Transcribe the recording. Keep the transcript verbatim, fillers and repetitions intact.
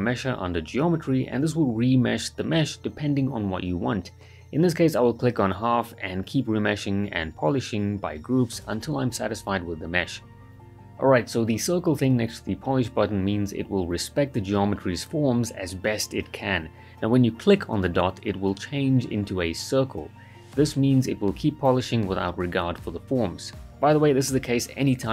mesher under geometry, and this will remesh the mesh depending on what you want. In this case, I will click on half and keep remeshing and polishing by groups until I'm satisfied with the mesh. Alright, so the circle thing next to the polish button means it will respect the geometry's forms as best it can. Now when you click on the dot, it will change into a circle. This means it will keep polishing without regard for the forms. By the way, this is the case anytime